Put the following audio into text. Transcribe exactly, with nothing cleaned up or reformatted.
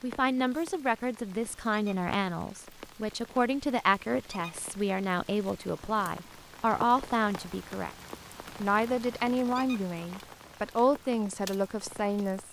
We find numbers of records of this kind in our annals, which, according to the accurate tests we are now able to apply, are all found to be correct. Neither did any wrongdoing, but all things had a look of sameness